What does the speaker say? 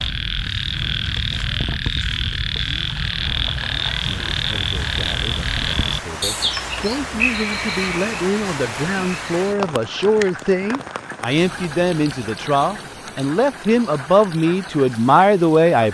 Don't you want to be let in on the ground floor of a sure thing? I emptied them into the trough and left him above me to admire the way I